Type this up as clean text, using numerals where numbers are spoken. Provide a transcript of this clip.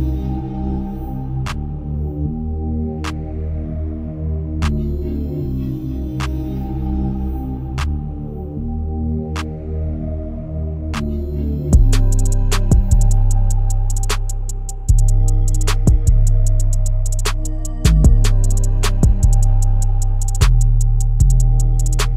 (no speech)